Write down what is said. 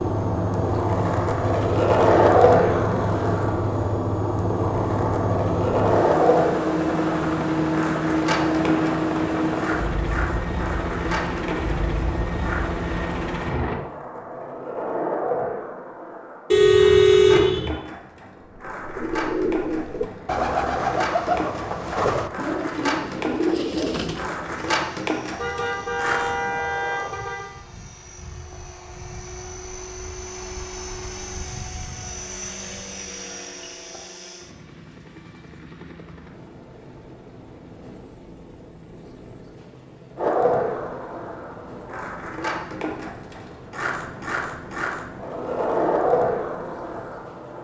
(no speech)